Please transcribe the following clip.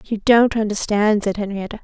You don't understand, said Henrietta.